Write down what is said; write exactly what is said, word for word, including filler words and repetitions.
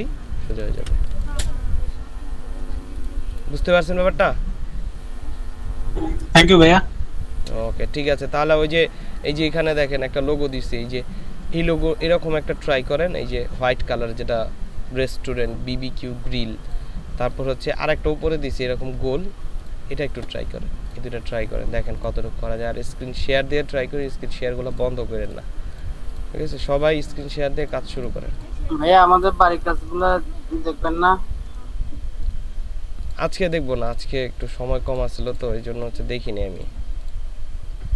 সোজা হয়ে যাবে। বুঝতে পারছেন ব্যাপারটা? থ্যাংক ইউ ভাইয়া। ওকে ঠিক আছে, তাহলে ওই যে এই যে এখানে দেখেন একটা লোগো দিছে, এই যে এই লোগো এরকম একটা ট্রাই করেন, এই যে হোয়াইট কালার যেটা রেস্টুরেন্ট বিবিকিউ গ্রিল, তারপর হচ্ছে আরেকটা উপরে দিছে এরকম গোল, এটা একটু ট্রাই করেন, এই দুটো ট্রাই করেন, দেখেন কতটুকু করা যায়। আর স্ক্রিন শেয়ার দিয়ে ট্রাই করি, স্ক্রিন শেয়ারগুলো বন্ধ করেন না, ঠিক আছে? সবাই স্ক্রিন শেয়ার দিয়ে কাজ শুরু করেন। ভাইয়া আমাদের বাড়ির কাজগুলো দেখবেন না? আজকে দেখবো না, আজকে একটু সময় কম আছিল তো এই জন্য হচ্ছে দেখিনি আমি।